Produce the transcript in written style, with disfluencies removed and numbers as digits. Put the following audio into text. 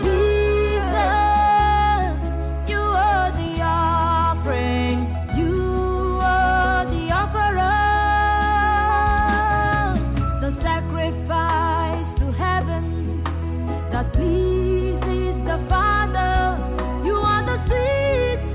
(no speech)